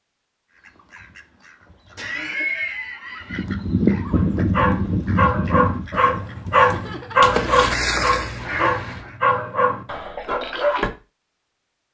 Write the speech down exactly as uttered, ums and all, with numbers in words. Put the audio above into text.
(no speech)